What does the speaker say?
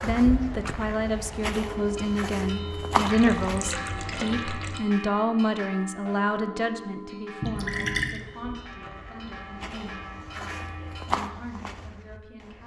Then the twilight obscurity closed in again. At intervals, deep and dull mutterings allowed a judgment to be formed as to the quantity of thunder and rain.